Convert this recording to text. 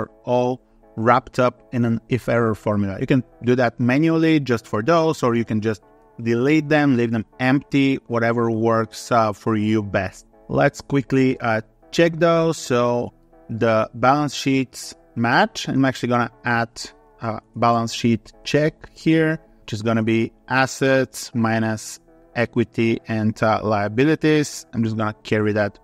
all wrapped up in an if-error formula. You can do that manually just for those, or you can just delete them, leave them empty, whatever works for you best. Let's quickly check those. So the balance sheets match. I'm actually going to add a balance sheet check here, which is going to be assets minus equity and liabilities. I'm just going to carry that